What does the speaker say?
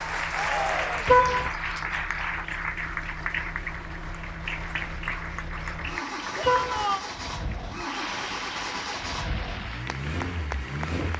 (no speech)